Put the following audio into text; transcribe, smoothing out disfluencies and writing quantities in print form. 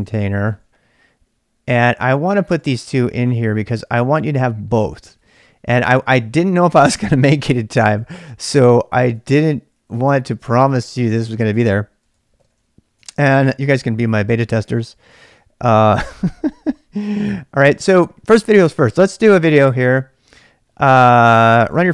container. And I want to put these two in here because I want you to have both. And I didn't know if I was going to make it in time, so I didn't want to promise you this was going to be there. And you guys can be my beta testers. All right, so first videos first. Let's do a video here. Run your